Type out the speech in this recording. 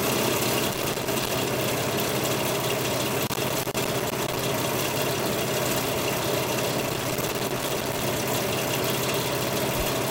(no speech)